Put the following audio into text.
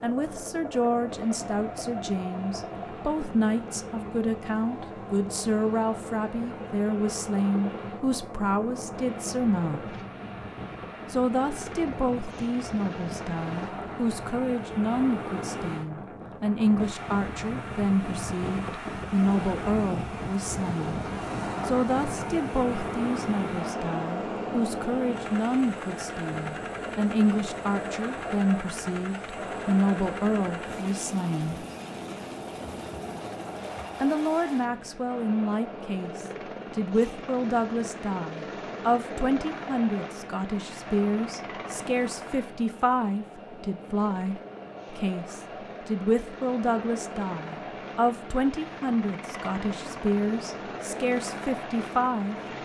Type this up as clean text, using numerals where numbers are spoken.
and with Sir George and stout Sir James, both knights of good account, good Sir Ralph Frabby there was slain, whose prowess did surmount. So thus did both these nobles die, whose courage none could stain. An English archer then perceived the noble Earl was slain. So thus did both these nobles die, whose courage none could stain. An English archer then perceived the noble Earl was slain. And the Lord Maxwell in like case did with Earl Douglas die. Of 20,000 Scottish spears, scarce 55 did fly. Case did with Earl Douglas die. Of 20,000 Scottish spears, scarce 55